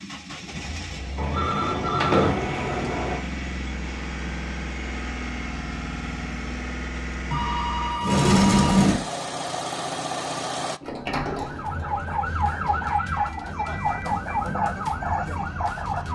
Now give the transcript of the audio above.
(no speech)